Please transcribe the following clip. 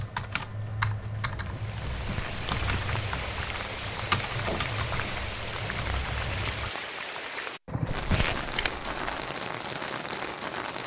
(no speech)